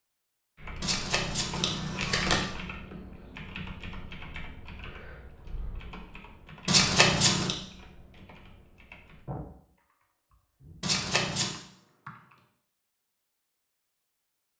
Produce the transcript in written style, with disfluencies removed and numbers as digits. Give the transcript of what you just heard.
(no speech)